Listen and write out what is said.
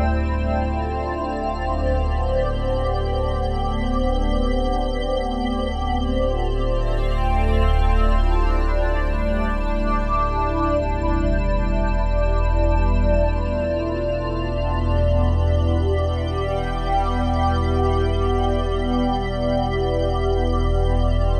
(no speech)